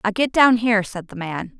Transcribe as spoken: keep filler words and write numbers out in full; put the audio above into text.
"I get down here," said the man.